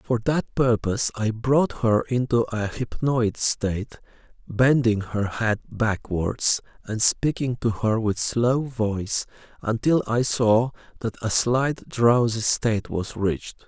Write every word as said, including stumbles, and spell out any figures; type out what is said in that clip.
For that purpose, I brought her into a hypnoid state, bending her head backwards and speaking to her with slow voice until I saw that a slight drowsy state was reached.